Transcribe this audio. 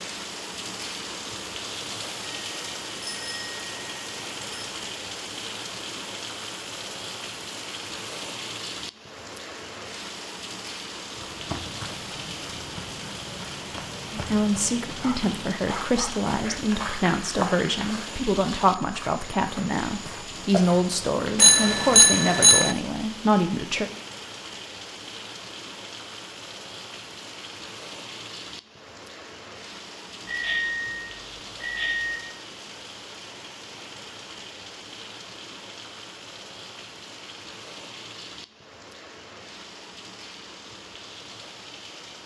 Alan's secret contempt for her crystallized into pronounced aversion. People don't talk much about the captain now. He's an old story, and of course they never go anywhere, not even to church.